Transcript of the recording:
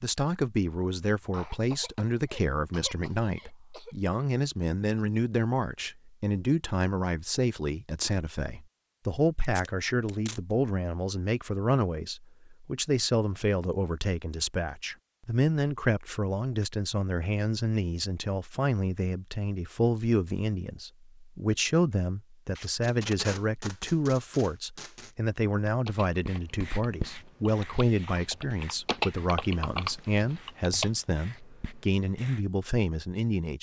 The stock of beaver was therefore placed under the care of Mr. McKnight. Young and his men then renewed their march, and in due time arrived safely at Santa Fe. The whole pack are sure to leave the bolder animals and make for the runaways, which they seldom fail to overtake and dispatch. The men then crept for a long distance on their hands and knees until finally they obtained a full view of the Indians, which showed them that the savages had erected 2 rough forts and that they were now divided into 2 parties, well acquainted by experience with the Rocky Mountains, and has since then gained an enviable fame as an Indian agent.